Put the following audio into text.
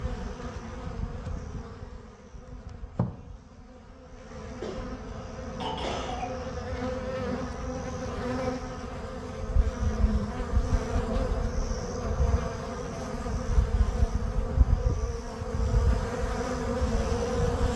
(no speech)